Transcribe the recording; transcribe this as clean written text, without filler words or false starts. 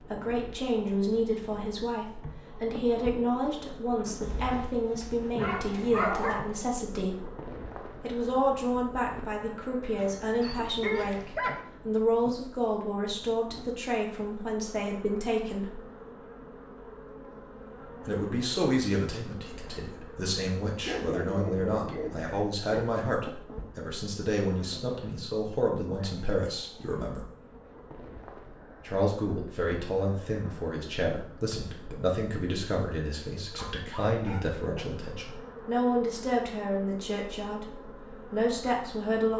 A great change was needed for his wife, and he had acknowledged at once that everything must be made to yield to that necessity. It was all drawn back by the croupier's unimpassioned rake, and the rolls of gold were restored to the tray from whence they had been taken. "And it would be so easy of attainment," he continued, "this aim which, whether knowingly or not, I have always had in my heart, ever since the day when you snubbed me so horribly once in Paris, you remember." Charles Gould, very tall and thin before his chair, listened, but nothing could be discovered in his face except a kind and deferential attention. No one disturbed her in the churchyard. No steps were heard along